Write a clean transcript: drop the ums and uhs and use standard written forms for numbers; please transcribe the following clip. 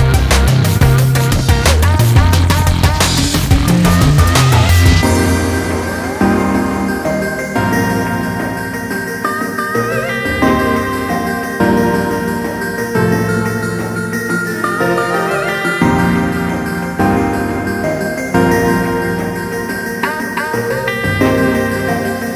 (no speech)